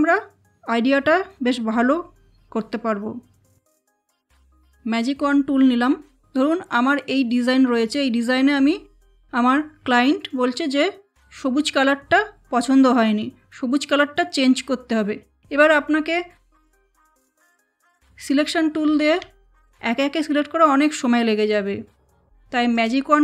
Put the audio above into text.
আমরা আইডিয়াটা বেশ ভালো করতে পারবো। ম্যাজিক ওয়ান টুল নিলাম। ধরুন আমার এই ডিজাইন রয়েছে, এই ডিজাইনে আমার ক্লায়েন্ট বলছে যে সবুজ কালারটা পছন্দ হয়নি, সবুজ কালারটা চেঞ্জ করতে হবে। এবার আপনাকে সিলেকশন টুল দিয়ে একে একে সিলেক্ট করা অনেক সময় লেগে যাবে, তাই ম্যাজিক ওয়ান